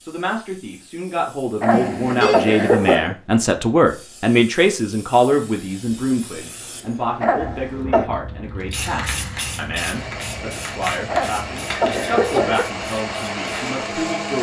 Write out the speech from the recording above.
So the Master Thief soon got hold of an old worn-out jade of a mare, and set to work, and made traces and collar of withies and broom twigs, and bought an old beggarly cart and a great cat. "My man," said the squire, laughing, "just go back and tell him to me, he must really go